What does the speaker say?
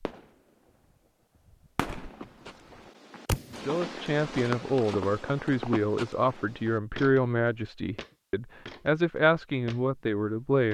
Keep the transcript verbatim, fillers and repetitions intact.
Jealous champion of old of our country's weal is offered to your imperial majesty, as if asking in what they were to blame.